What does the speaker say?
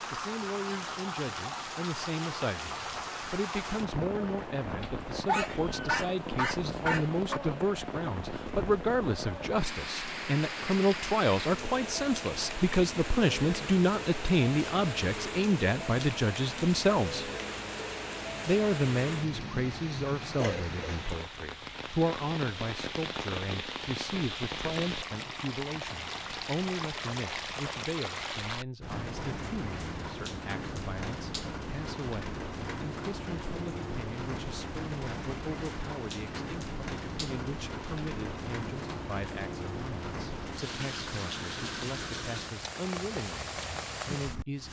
the same lawyers and judges, and the same assizes. But it becomes more and more evident that the civil courts decide cases on the most diverse grounds, but regardless of justice, and that criminal trials are quite senseless because the punishments do not attain the objects aimed at by the judges themselves. They are the men whose praises are celebrated in poetry, who are honored by sculpture and received with triumphant jubilations. Only let the mist which veils the men's eyes that prove certain acts of violence pass away, and Christian public opinion which is springing up will overpower the extinct public opinion which permitted and justified acts of violence. It's a tax collector who collects the taxes unwillingly, and it is